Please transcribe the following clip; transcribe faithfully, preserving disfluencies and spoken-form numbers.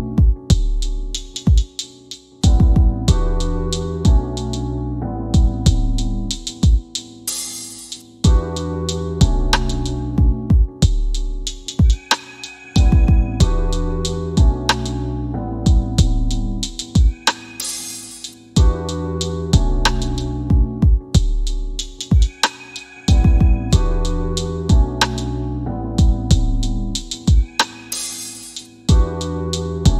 (no speech)